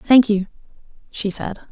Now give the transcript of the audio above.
"Thank you," she said.